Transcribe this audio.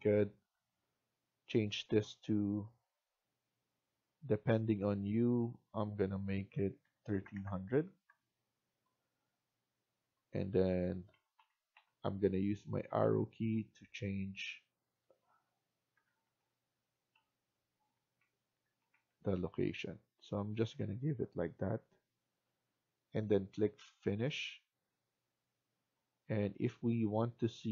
Good. Change this to, depending on you, I'm gonna make it 1300. And then I'm gonna use my arrow key to change the location. So I'm just gonna give it like that, and then click finish. And if we want to see